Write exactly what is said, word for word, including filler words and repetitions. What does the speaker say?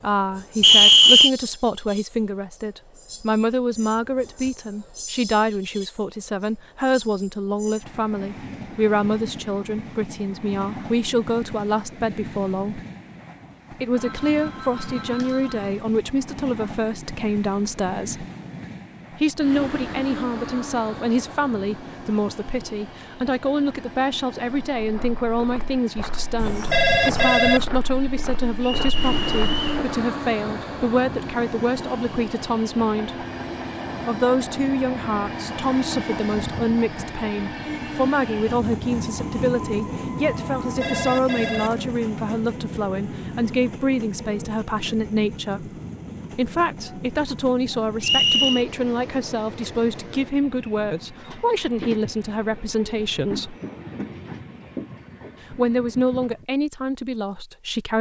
"Ah," he said, looking at a spot where his finger rested, "my mother was Margaret Beeton. She died when she was forty-seven. Hers wasn't a long-lived family. We're our mother's children, Gritty and me are. We shall go to our last bed before long." It was a clear, frosty January day on which Mr Tulliver first came downstairs. "He's done nobody any harm but himself and his family, the more's the pity, and I go and look at the bare shelves every day and think where all my things used to stand. His father must not only be said to have lost his property, but to have failed, the word that carried the worst obloquy to Tom's mind. Of those two young hearts, Tom suffered the most unmixed pain, for Maggie, with all her keen susceptibility, yet felt as if the sorrow made larger room for her love to flow in, and gave breathing space to her passionate nature. In fact, if that attorney saw a respectable matron like herself disposed to give him good words, why shouldn't he listen to her representations? When there was no longer any time to be lost, she carried